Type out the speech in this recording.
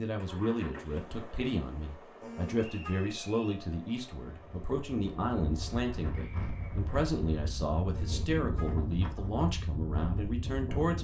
that I was really adrift took pity on me. I drifted very slowly to the eastward, approaching the island slantingly, and presently I saw with hysterical relief the launch come around and return towards me.